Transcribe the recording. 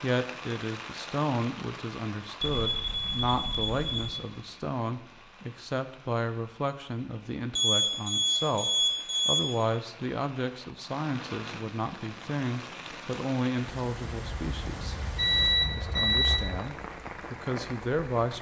Yet it is the stone which is understood, not the likeness of the stone, except by a reflection of the intellect on itself. Otherwise, the objects of sciences would not be things, but only intelligible species. Just to understand, because he thereby